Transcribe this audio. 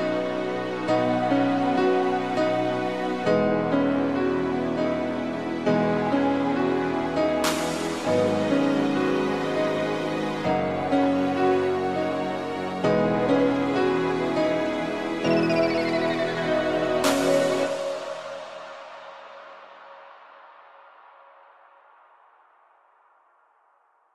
(no speech)